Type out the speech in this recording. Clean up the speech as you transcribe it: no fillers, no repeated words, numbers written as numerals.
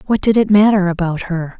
What did it matter about her?